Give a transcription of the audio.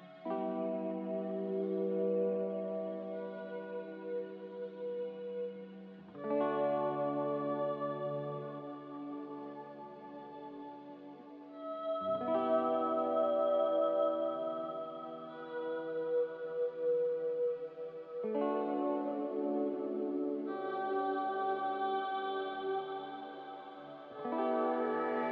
(no speech)